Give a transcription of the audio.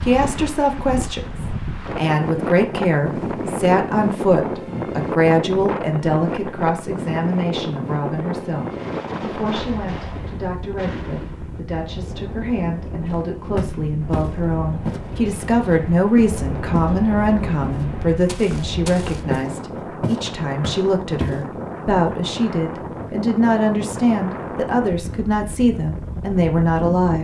She asked herself questions, and with great care sat on foot a gradual and delicate cross-examination of Robin herself. Before she went to Dr. Redcliffe, the Duchess took her hand and held it closely in both her own. He discovered no reason, common or uncommon, for the things she recognized each time she looked at her, about as she did, and did not understand that others could not see them, and they were not alive.